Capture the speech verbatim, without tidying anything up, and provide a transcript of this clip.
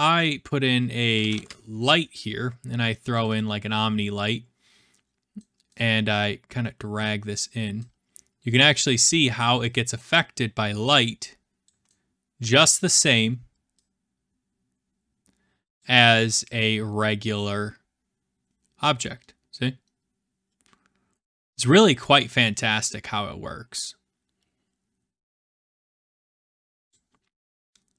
I put in a light here, and I throw in like an Omni light, and I kind of drag this in, you can actually see how it gets affected by light just the same as a regular object. See? It's really quite fantastic how it works.